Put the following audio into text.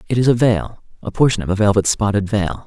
It is a veil, a portion of a velvet spotted veil.